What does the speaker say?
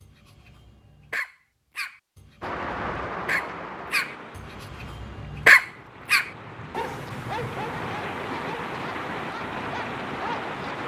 (no speech)